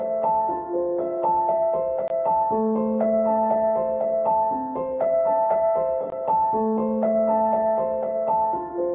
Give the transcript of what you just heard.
(no speech)